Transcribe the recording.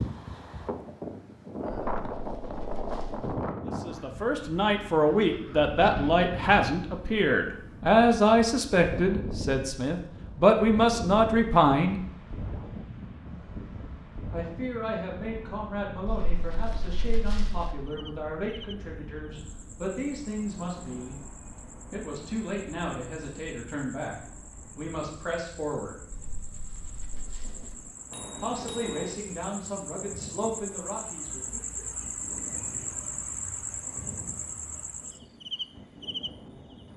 This is the first night for a week that light hasn't appeared. As I suspected, said Smith, but we must not repine. I fear I have made Comrade Maloney perhaps a shade unpopular with our late contributors, but these things must be. It was too late now to hesitate or turn back. We must press forward. Possibly racing down some rugged slope in the Rockies with